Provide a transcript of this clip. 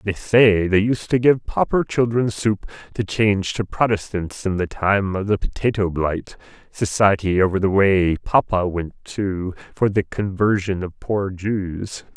They say they used to give pauper children soup to change to Protestants in the time of the potato blight. Society over the way Papa went to for the conversion of poor Jews.